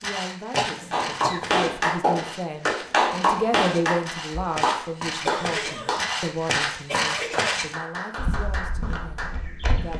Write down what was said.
We are invited to Faith and his new friend, and together they went to the lodge from which the captain, the warden, said, "My life is yours to give." God